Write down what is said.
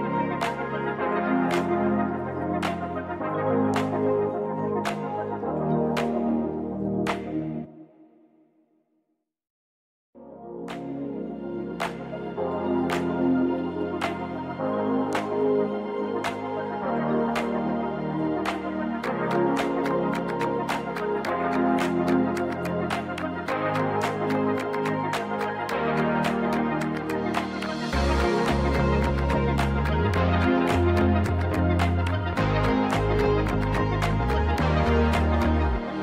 (no speech)